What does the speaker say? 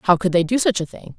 How could they do such a thing?